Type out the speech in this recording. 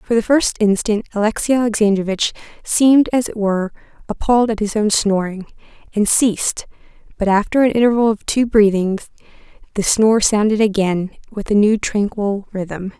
For the first instant, Alexei Alexandrovich seemed, as it were, appalled at his own snoring, and ceased, but after an interval of 2 breathings, the snore sounded again with a new tranquil rhythm.